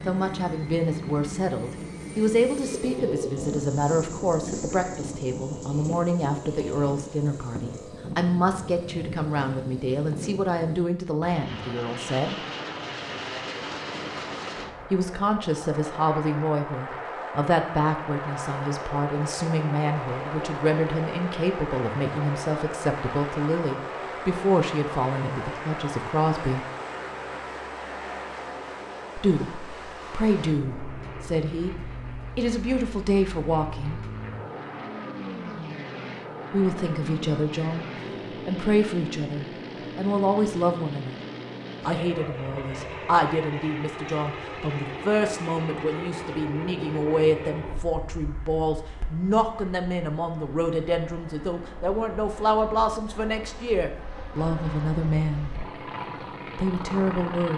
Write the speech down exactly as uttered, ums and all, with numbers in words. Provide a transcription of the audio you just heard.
Though much having been as it were settled, he was able to speak of his visit as a matter of course at the breakfast table on the morning after the Earl's dinner party. "I must get you to come round with me, Dale, and see what I am doing to the land," the Earl said. He was conscious of his hobbling boyhood, of that backwardness on his part in assuming manhood which had rendered him incapable of making himself acceptable to Lily before she had fallen into the clutches of Crosby. "Do, pray do," said he. "It is a beautiful day for walking. We will think of each other, John, and pray for each other, and we'll always love one another. I hated him always. I did indeed, Mister John, from the first moment when he used to be nigging away at them fortry balls, knocking them in among the rhododendrons as though there weren't no flower blossoms for next year. Love of another man. They were terrible words.